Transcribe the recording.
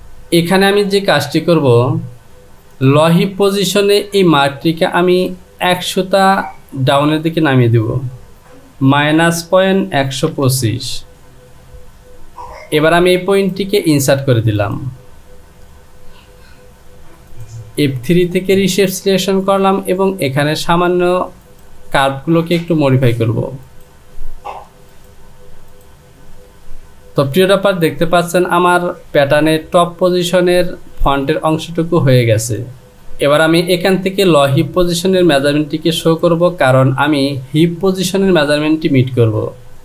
এখানে আমি যে কাজটি করব, ল হিপ পজিশনে এই মার্কটিকে আমি 100টা ডাউনের দিকে নামিয়ে দেব, -125। এবার আমি এই পয়েন্টটিকে ইনসার্ট করে দিলাম, F3 থেকে রিশেপ সিলেকশন করলাম এবং এখানে সামান্য কার্ভগুলোকে একটু মডিফাই করব। তো প্রিয় ব্যাপার, দেখতে পাচ্ছেন আমার প্যাটার্নের টপ পজিশনের ফন্টের অংশটুকু হয়ে গেছে। এবার আমি এখান থেকে ল হিপ পজিশনের মেজারমেন্টটিকে শো করব, কারণ আমি হিপ পজিশনের মেজারমেন্টটি মিট করব।